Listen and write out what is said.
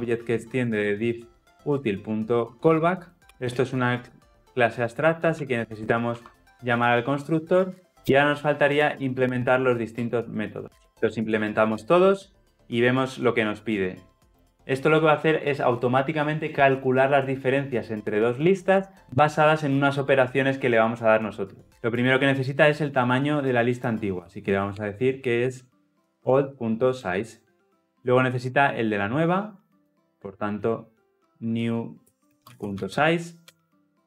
widget que extiende de div util.callback. Esto es una clase abstracta, así que necesitamos llamar al constructor y ahora nos faltaría implementar los distintos métodos. Los implementamos todos y vemos lo que nos pide. Esto lo que va a hacer es automáticamente calcular las diferencias entre dos listas basadas en unas operaciones que le vamos a dar nosotros. Lo primero que necesita es el tamaño de la lista antigua, así que le vamos a decir que es old.size. Luego necesita el de la nueva, por tanto new.size.